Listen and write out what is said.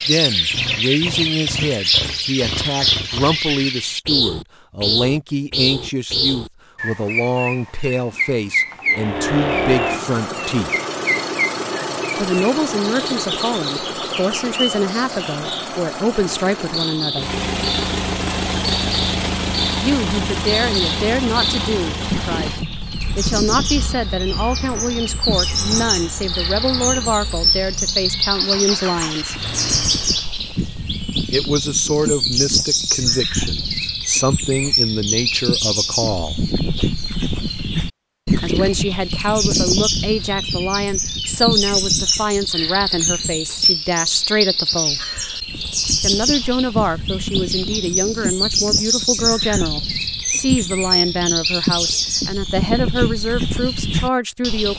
Then, raising his head, he attacked Grumpily the steward, a lanky, anxious youth with a long, pale face and 2 big front teeth. For the nobles and merchants of Holland, 4 centuries and a half ago, were at open strife with one another. You who could dare and yet dared not to do, he cried. It shall not be said that in all Count William's court, none save the rebel Lord of Arkle dared to face Count William's lions. It was a sort of mystic conviction, something in the nature of a call. As when she had cowed with a look Ajax the lion, so now with defiance and wrath in her face, she dashed straight at the foe. Another Joan of Arc, though she was indeed a younger and much more beautiful girl general, seized the lion banner of her house, and at the head of her reserve troops charged through the open